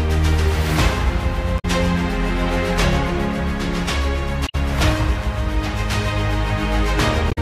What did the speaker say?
(no speech)